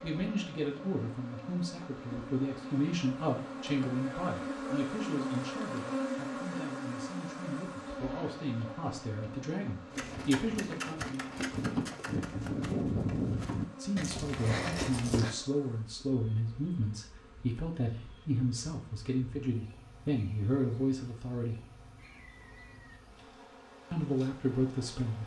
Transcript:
We managed to get a order from the Home Secretary for the excavation of Chamberlain Pod. The officials in charge of it have come down in the same train with us. We're all staying across there at the Dragon. The officials have come seeing Spargo move slower and slower in his movements. He felt that he himself was getting fidgety. Then he heard a voice of authority. The sound of the laughter broke the spell.